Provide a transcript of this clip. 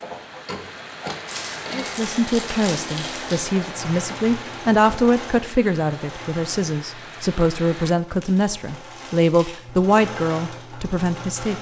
Alice listened to it carelessly, received it submissively, and afterward cut figures out of it with her scissors, supposed to represent Clytemnestra, labeled the White Girl to prevent mistake.